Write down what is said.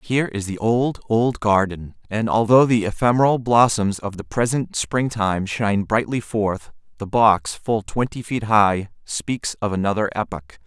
Here is the old garden, and although the ephemeral blossoms of the present springtime shine brightly forth, the box, full 20 feet high, speaks of another epoch.